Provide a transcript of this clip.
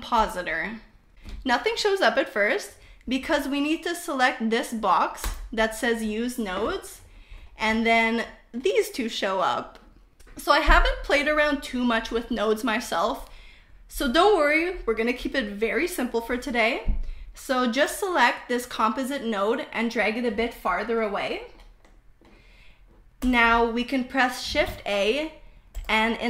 Positor. Nothing shows up at first because we need to select this box that says use nodes, and then these two show up. So I haven't played around too much with nodes myself, so don't worry, we're gonna keep it very simple for today. So just select this composite node and drag it a bit farther away. Now we can press Shift A, and